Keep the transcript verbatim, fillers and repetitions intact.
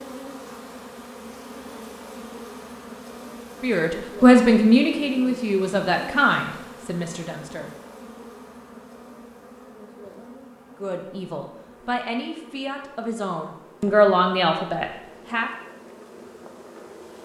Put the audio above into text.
Spirit who has been communicating with you was of that kind, said Mister Dunster. Good, evil, by any fiat of his own, finger along the alphabet, half